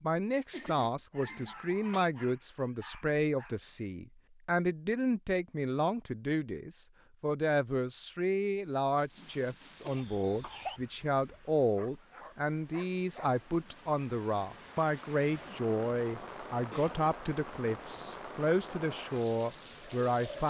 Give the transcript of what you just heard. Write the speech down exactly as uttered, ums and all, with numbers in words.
My next task was to screen my goods from the spray of the sea. And it didn't take me long to do this, for there were three large chests on board which held all, and these I put on the raft. To my great joy I got up to the cliffs, close to the shore, where I found